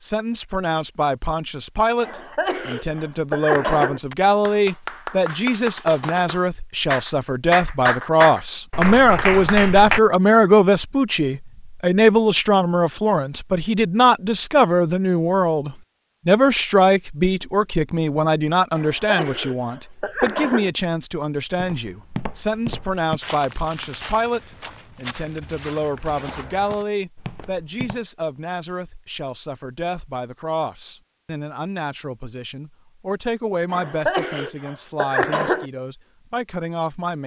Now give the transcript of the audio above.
Sentence pronounced by Pontius Pilate, intendant of the lower province of Galilee, that Jesus of Nazareth shall suffer death by the cross. America was named after Amerigo Vespucci, a naval astronomer of Florence, but he did not discover the New World. Never strike, beat, or kick me when I do not understand what you want, but give me a chance to understand you. Sentence pronounced by Pontius Pilate, intendant of the lower province of Galilee, that Jesus of Nazareth shall suffer death by the cross. In an unnatural position, or take away my best defense against flies and mosquitoes by cutting off my